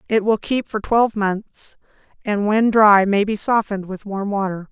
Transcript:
It will keep for 12 months, and when dry may be softened with warm water.